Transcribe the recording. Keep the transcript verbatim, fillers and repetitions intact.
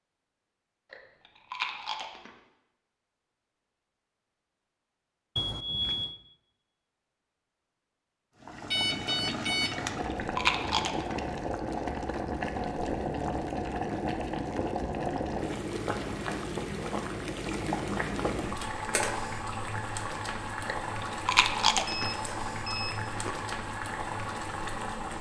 (no speech)